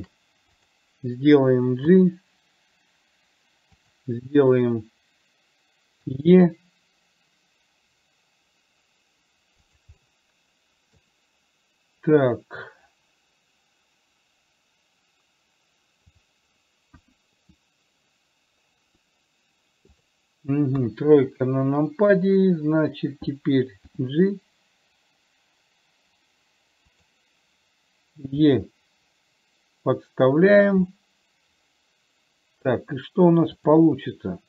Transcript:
Сделаем G. Сделаем E. Так. Тройка на нампаде, значит теперь G, E подставляем. Так, и что у нас получится?